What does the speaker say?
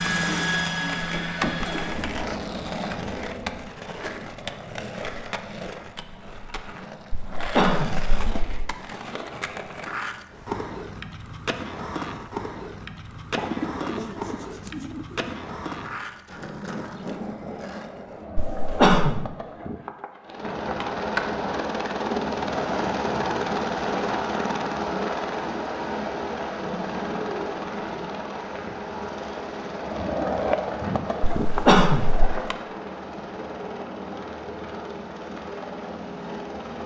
(no speech)